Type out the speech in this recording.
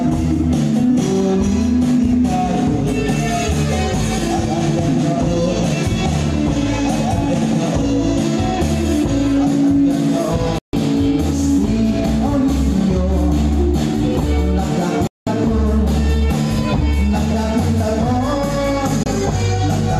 (no speech)